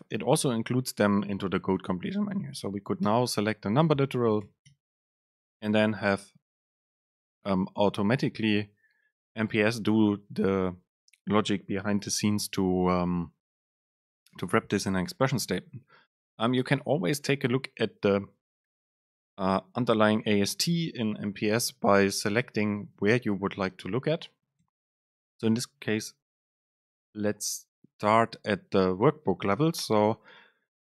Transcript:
it also includes them into the code completion menu. So we could now select the number literal and then have automatically MPS do the logic behind the scenes to wrap this in an expression statement. You can always take a look at the underlying AST in MPS by selecting where you would like to look at. So in this case, let's start at the workbook level. So